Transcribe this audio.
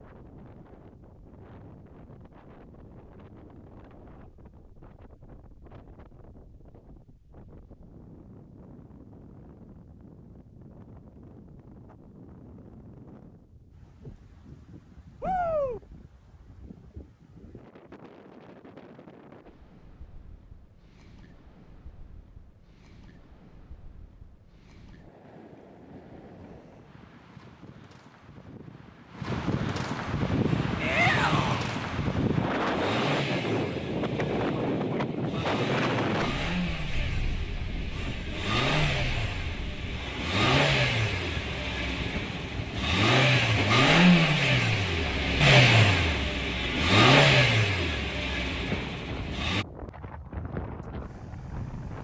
(no speech)